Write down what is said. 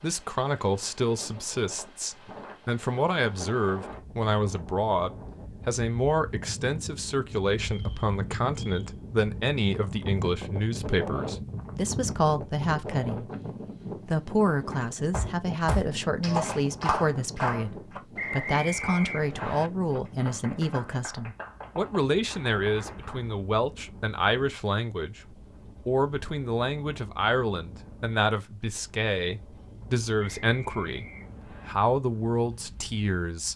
This chronicle still subsists, and from what I observed when I was abroad, has a more extensive circulation upon the continent than any of the English newspapers. This was called the half-cutting. The poorer classes have a habit of shortening the sleeves before this period, but that is contrary to all rule and is an evil custom. What relation there is between the Welsh and Irish language, or between the language of Ireland and that of Biscay, deserves enquiry. How the world's tears